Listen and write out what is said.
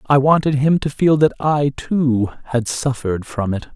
I wanted him to feel that I, too, had suffered from it.